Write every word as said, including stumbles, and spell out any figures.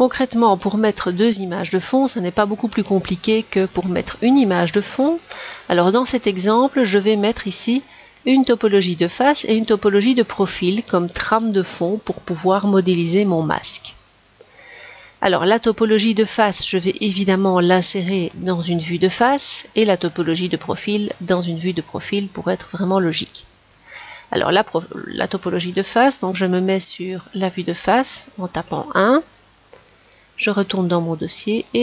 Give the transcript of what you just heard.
Concrètement, pour mettre deux images de fond, ça n'est pas beaucoup plus compliqué que pour mettre une image de fond. Alors dans cet exemple, je vais mettre ici une topologie de face et une topologie de profil comme trame de fond pour pouvoir modéliser mon masque. Alors la topologie de face, je vais évidemment l'insérer dans une vue de face et la topologie de profil dans une vue de profil pour être vraiment logique. Alors la, la topologie de face, donc je me mets sur la vue de face en tapant un. Je retourne dans mon dossier et